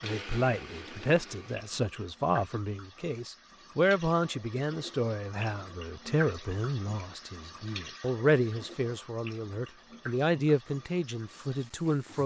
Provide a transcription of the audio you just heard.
They politely protested that such was far from being the case, whereupon she began the story of how the Terrapin lost his ear. Already his fears were on the alert, and the idea of contagion flitted to and fro